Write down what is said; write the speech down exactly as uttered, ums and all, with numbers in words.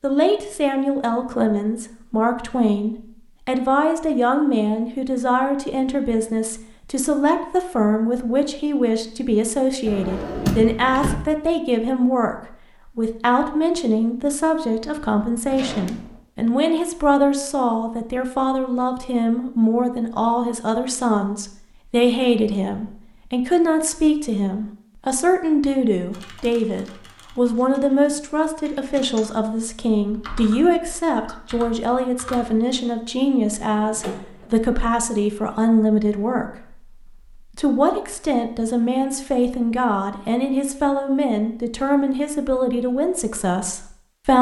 The late Samuel L. Clemens, Mark Twain, advised a young man who desired to enter business to select the firm with which he wished to be associated, then ask that they give him work, without mentioning the subject of compensation. And when his brothers saw that their father loved him more than all his other sons, they hated him, and could not speak to him. A certain Dudu, David, was one of the most trusted officials of this king. Do you accept George Eliot's definition of genius as the capacity for unlimited work? To what extent does a man's faith in God and in his fellow men determine his ability to win success?